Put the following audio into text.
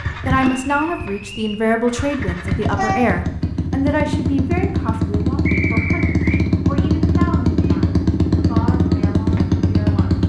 that I must now have reached the invariable trade winds of the upper air, and that I should be very comfortably walking for hundreds or even thousands of miles, far from Fairlawn to Fairlawn.